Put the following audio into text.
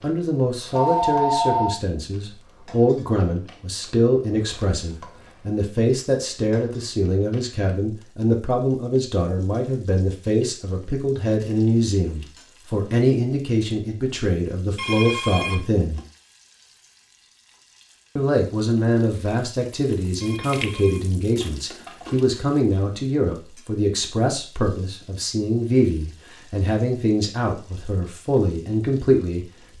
Under the most solitary circumstances, old Grumman was still inexpressive, and the face that stared at the ceiling of his cabin and the problem of his daughter might have been the face of a pickled head in a museum, for any indication it betrayed of the flow of thought within. Mr. Lake was a man of vast activities and complicated engagements. He was coming now to Europe for the express purpose of seeing Vivi and having things out with her fully and completely